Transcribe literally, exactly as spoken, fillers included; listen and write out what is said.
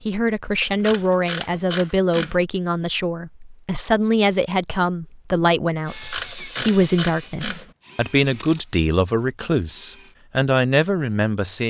He heard a crescendo roaring as of a billow breaking on the shore. As suddenly as it had come, the light went out. He was in darkness. I'd been a good deal of a recluse, and I never remember seeing